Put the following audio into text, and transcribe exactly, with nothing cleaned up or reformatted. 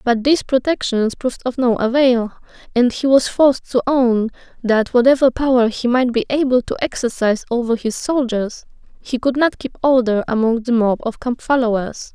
But these protections proved of no avail, and he was forced to own that whatever power he might be able to exercise over his soldiers, he could not keep order among the mob of camp followers.